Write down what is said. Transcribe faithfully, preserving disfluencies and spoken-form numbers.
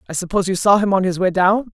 I suppose you saw him on his way down?